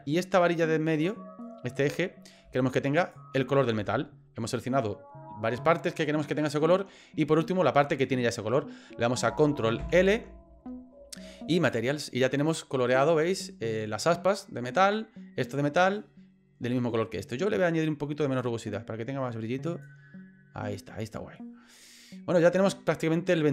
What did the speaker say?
Y esta varilla de en medio, este eje, queremos que tenga el color del metal. Hemos seleccionado varias partes que queremos que tenga ese color. Y por último, la parte que tiene ya ese color. Le damos a Control L y Materials. Y ya tenemos coloreado, ¿veis? Las aspas de metal, esto de metal, del mismo color que esto. Yo le voy a añadir un poquito de menos rugosidad para que tenga más brillito. Ahí está guay. Bueno, ya tenemos prácticamente el